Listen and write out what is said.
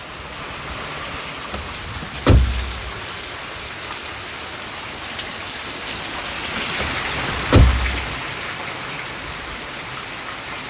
(no speech)